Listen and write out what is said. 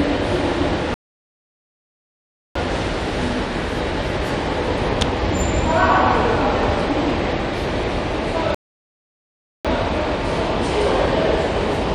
(no speech)